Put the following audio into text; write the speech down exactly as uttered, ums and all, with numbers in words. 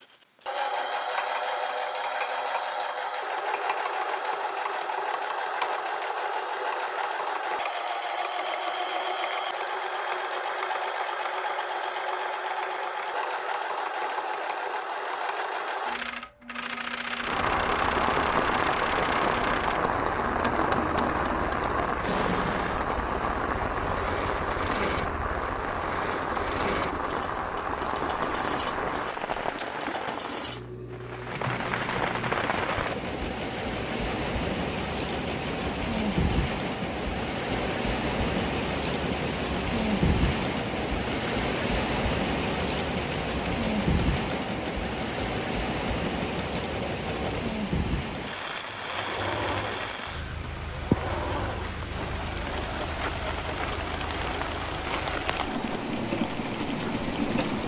(no speech)